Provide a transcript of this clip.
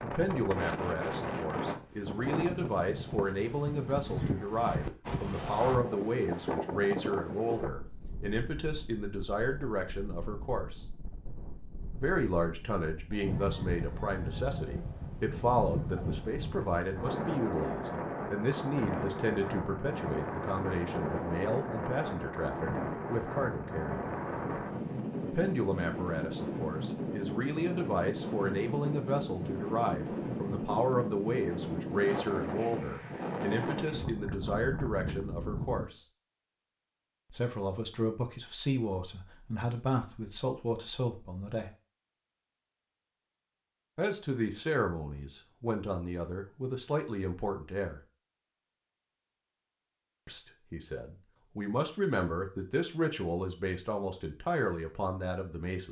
A pendulum apparatus, of course, is really a device for enabling a vessel to derive, from the power of the waves which raise her and roll her, an impetus in the desired direction of her course. Very large tonnage being thus made a prime necessity, it followed that the space provided must be utilized, and this need has tended to perpetuate the combination of mail and passenger traffic with cargo carrying. A pendulum apparatus, of course, is really a device for enabling a vessel to derive, from the power of the waves which raise her and roll her, an impetus in the desired direction of her course. Several of us drew a bucket of seawater and had a bath with saltwater soap on the deck. As to the ceremonies, went on the other with a slightly important air. First, he said, we must remember that this ritual is based almost entirely upon that of the Masons.